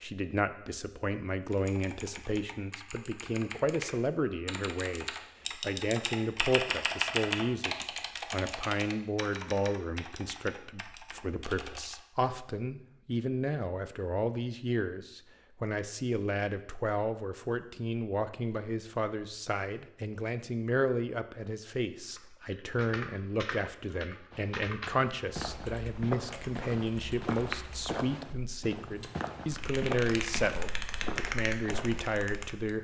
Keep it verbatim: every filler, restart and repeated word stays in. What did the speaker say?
She did not disappoint my glowing anticipations, but became quite a celebrity in her way by dancing the polka to slow music on a pine board ballroom constructed for the purpose. Often, even now, after all these years, when I see a lad of twelve or fourteen walking by his father's side and glancing merrily up at his face, I turn and look after them, and am conscious that I have missed companionship most sweet and sacred. These preliminaries settled, the commanders retired to their